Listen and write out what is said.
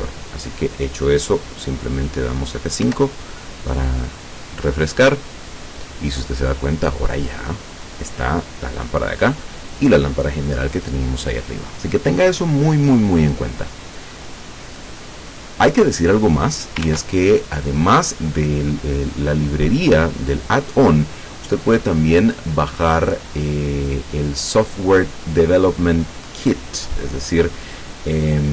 Así que hecho eso, simplemente damos F5 para refrescar, y si usted se da cuenta, ahora ya está la lámpara de acá y la lámpara general que teníamos ahí arriba. Así que tenga eso muy en cuenta. Hay que decir algo más, y es que además de la librería del add-on, usted puede también bajar el Software Development Kit, es decir,